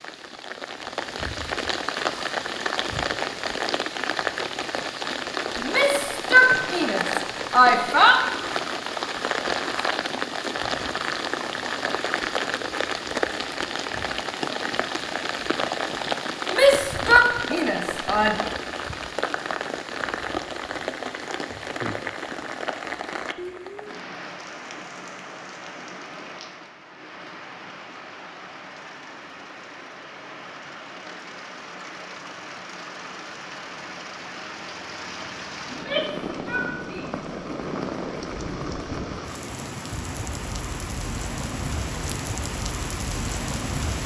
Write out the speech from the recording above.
I found Mr. Penis.